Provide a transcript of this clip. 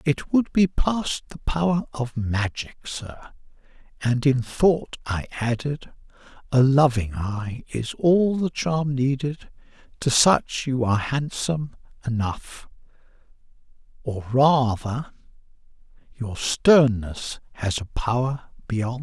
It would be past the power of magic, sir. And in thought I added, a loving eye is all the charm needed. To such you are handsome enough. Or rather, your sternness has a power beyond